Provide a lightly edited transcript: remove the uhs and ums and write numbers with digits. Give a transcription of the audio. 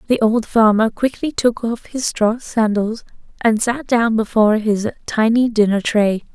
The old farmer quickly took off his straw sandals and sat down before his tiny dinner tray.